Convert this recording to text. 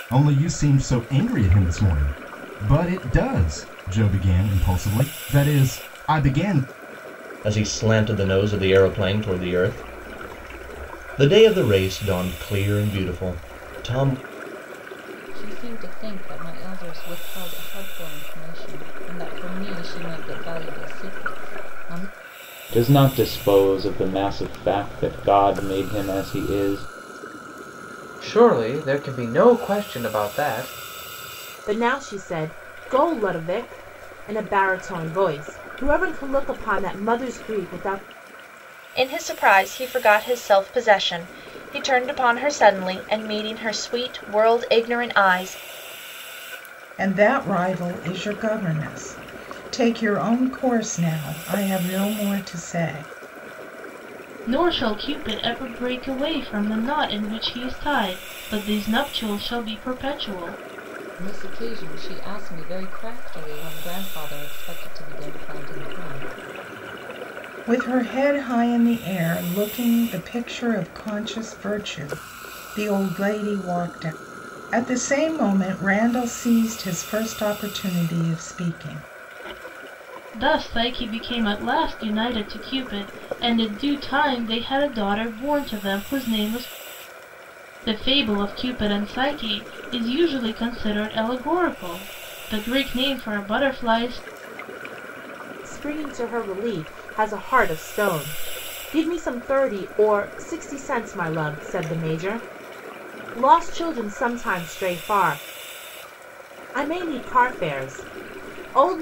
Only you seemed so angry at him this morning. But it does, Joe began impulsively. That is, I began... as he slanted the nose of the aeroplane toward the earth. The day of the race dawned clear and beautiful. Tom... She seemed to think that my elders withheld helpful information, and that for me she might get valuable secrets. Does not dispose of the massive fact that God made him as he is. Surely there can be no question about that. But now she said, "Go, Ludovic," in a baritone voice. Whoever can look upon that mother's grief without... In his surprise he forgot his self-possession. He turned upon her suddenly, and meeting her sweet, world-ignorant eyes... And that rival is your governess. Take your own course now. I have no more to say. Nor shall Cupid ever break away from the knot in which he is tied, but these nuptials shall be perpetual. On this occasion she asked me very craftily when grandfather expected to begin planting corn. With her head high in the air, looking the picture of conscious virtue, the old lady walked out. At the same moment Randall seized his first opportunity of speaking. Thus Psyche became at last united to Cupid, and in due time they had a daughter born to them whose name was... The fable of Cupid and Psyche is usually considered allegorical. The Greek name for a butterfly is... Springing to her relief, has a heart of stone. Give me some 30 or 60 cents, my love, said the Major. Lost children sometimes stray far. I may need car fares. Old